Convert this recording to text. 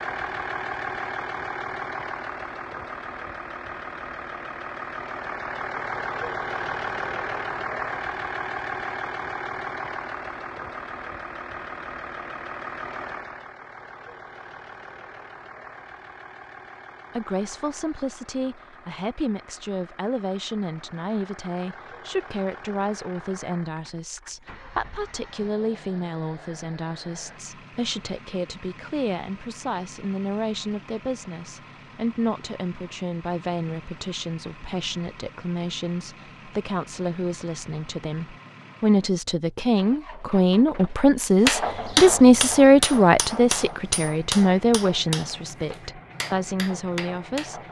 A graceful simplicity, a happy mixture of elevation and naivete should characterize authors and artists, but particularly female authors and artists. They should take care to be clear and precise in the narration of their business, and not to importune by vain repetitions or passionate declamations the counsellor who is listening to them. When it is to the king, queen, or princes, it is necessary to write to their secretary to know their wish in this respect. Exercising his holy office,